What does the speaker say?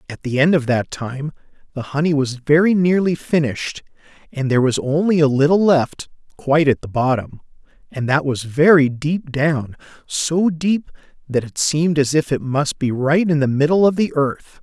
At the end of that time, the honey was very nearly finished, and there was only a little left, quite at the bottom. And that was very deep down, so deep that it seemed as if it must be right in the middle of the earth.